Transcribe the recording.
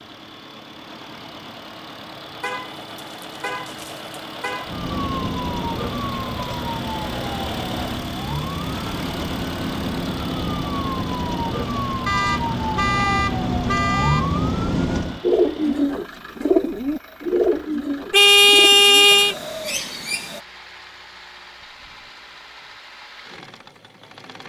(no speech)